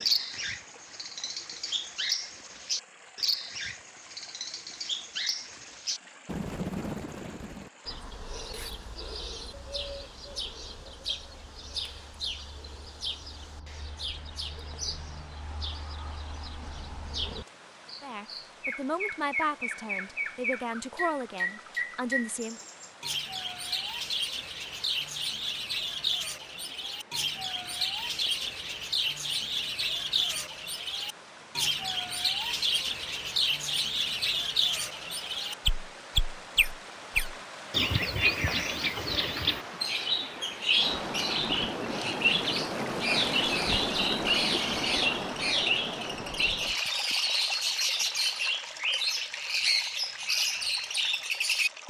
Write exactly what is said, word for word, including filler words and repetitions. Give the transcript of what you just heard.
But the moment my back was turned, they began to quarrel again, and in the same...